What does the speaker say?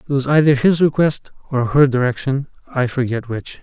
It was either his request or her direction, I forget which.